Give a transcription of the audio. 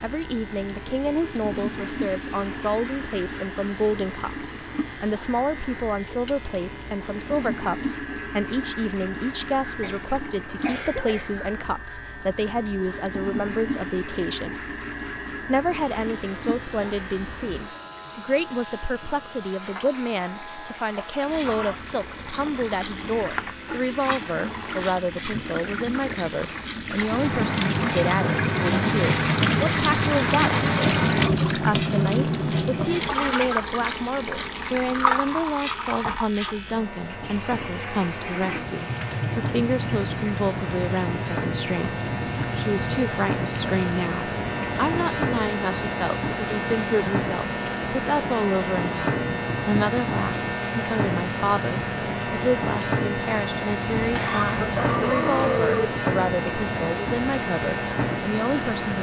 Every evening the king and his nobles were served on golden plates and from golden cups, and the smaller people on silver plates and from silver cups, and each evening each guest was requested to keep the places and cups that they had used as a remembrance of the occasion. Never had anything so splendid been seen. Great was the perplexity of the good man to find a camel-load of silks tumbled at his door. The revolver, or rather the pistol, was in my cupboard, and the only person who could get at it was Ling Chu. "What tackle is that, uncle?" asked the knight. "It seems to be made of black marble." "Wherein the Limberlost falls upon Mrs. Duncan, and Freckles comes to the rescue." Her fingers closed convulsively around the second string. She was too frightened to scream now. I'm not denying how she felt, because I've been through it myself, but that's all over and done. My mother laughed, and so did my father, but his laugh soon perished in a dreary sigh. The revolver, or rather the pistol, was in my cupboard, and the only person who